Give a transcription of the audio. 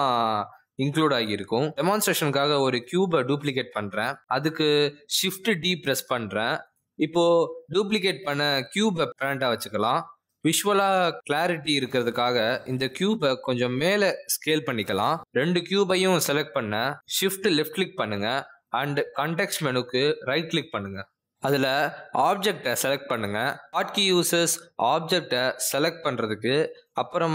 Include ஆகியிருக்கும். டெமான்ஸ்ட்ரேஷனுக்காக ஒரு கியூபை duplicate பண்ணுறேன். அதுக்கு Shift D ப்ரெஸ் பண்ணுறேன். இப்போது டூப்ளிகேட் பண்ண கியூபை பிராண்டாக வச்சுக்கலாம். விஷுவலாக கிளாரிட்டி இருக்கிறதுக்காக இந்த கியூபை கொஞ்சம் மேலே ஸ்கேல் பண்ணிக்கலாம். 2 கியூபையும் செலக்ட் பண்ண Shift லெஃப்ட் கிளிக் பண்ணுங்கள் அண்ட் கான்டெக்ஸ்ட் மெனுக்கு ரைட் கிளிக் பண்ணுங்கள். அதில் ஆப்ஜெக்டை செலக்ட் பண்ணுங்கள். ஹாட் கீ யூசர்ஸ் ஆப்ஜெக்டை செலக்ட் பண்ணுறதுக்கு அப்புறமா